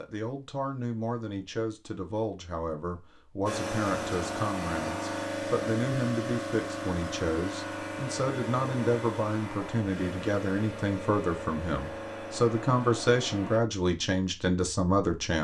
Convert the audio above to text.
The old tar knew more than he chose to divulge, however, was apparent to his comrades, but they knew him to be fixed when he chose, and so did not endeavor by importunity to gather anything further from him. So the conversation gradually changed into some other channel.